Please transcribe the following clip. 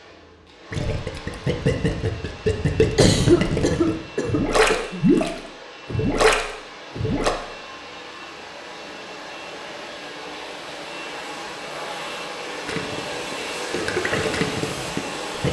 (no speech)